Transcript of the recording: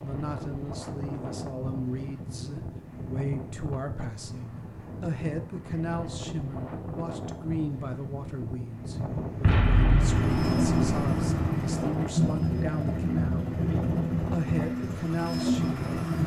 Monotonously the solemn reeds waved to our passing. Ahead the canals shimmer, washed green by the water weeds. With a grindy streak and seesaw sound, the steamer slunk down the canal. Ahead the canals shimmer.